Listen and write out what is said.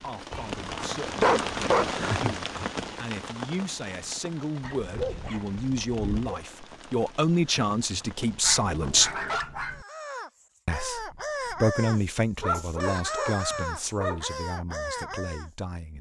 I'll find him certain. And if you say a single word, you will lose your life. Your only chance is to keep silence. Death, broken only faintly by the last gasping throes of the animals that lay dying.